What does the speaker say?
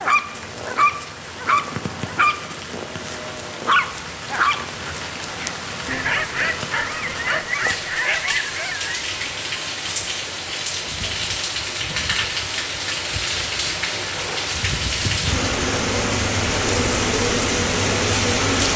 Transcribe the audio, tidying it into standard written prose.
(no speech)